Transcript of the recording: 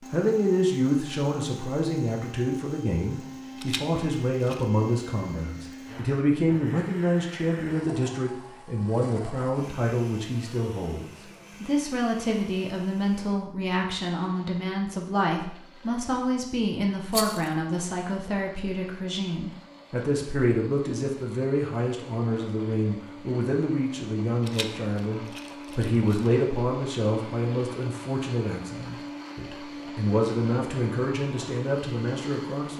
Having in his youth shown a surprising aptitude for the game, he fought his way up among his comrades until he became the recognized champion of the district and won the proud title which he still holds. This relativity of the mental reaction on the demands of life must always be in the foreground of the psychotherapeutic regime. At this period, it looked as if the very highest honors of the ring were within the reach of the young Yorkshireman, but he was laid upon the shelf by a most unfortunate accident. And was it enough to encourage him to stand up to the master of Croxton?